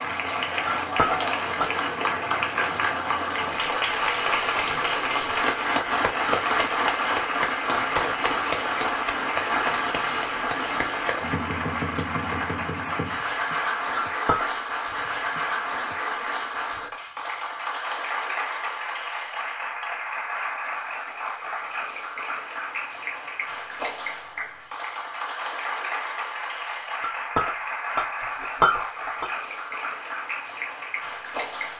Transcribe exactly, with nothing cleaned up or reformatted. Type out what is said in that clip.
(no speech)